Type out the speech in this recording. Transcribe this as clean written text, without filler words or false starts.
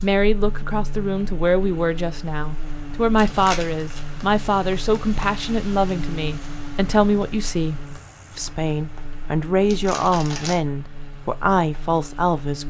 Mary looked across the room to where we were just now, to where my father is, my father so compassionate and loving to me, and tell me what you see. Spain, and raise your arms, men, for I, false Alva's